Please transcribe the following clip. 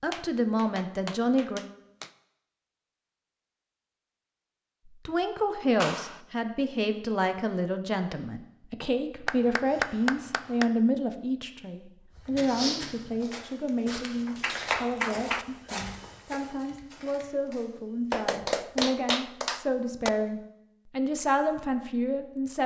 up to the moment that Johnny Twinkleheels had behaved like a little gentleman. A cake made of red beans lay on the middle of each tray, and around we placed sugar maple leaves, sour bread, and fruit. Sometimes he was so hopeful and jolly, and again so despairing, and you seldom found fewer than